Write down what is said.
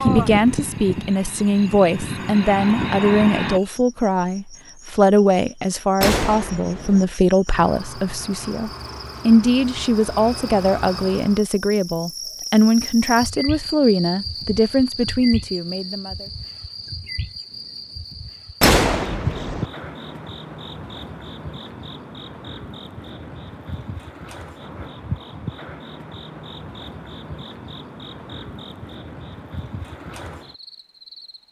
He began to speak in a singing voice, and then, uttering a doleful cry, fled away as far as possible from the fatal palace of Soussio. Indeed, she was altogether ugly and disagreeable, and when contrasted with Florina, the difference between the two made the mother...